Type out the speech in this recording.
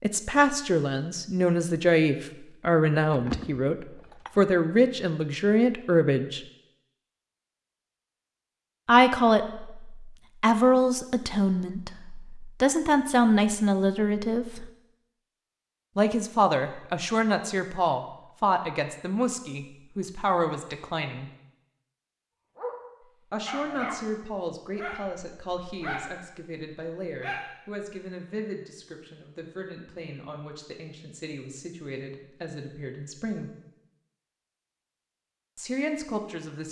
Its pasture lands, known as the Jaif, are renowned, he wrote, for their rich and luxuriant herbage. I call it Averil's Atonement. Doesn't that sound nice and alliterative? Like his father, Ashur-natsir Pal fought against the Muski, whose power was declining. Ashur-natsir Pal's great palace at Kalkhi was excavated by Laird, who has given a vivid description of the verdant plain on which the ancient city was situated, as it appeared in spring. Syrian sculptures of this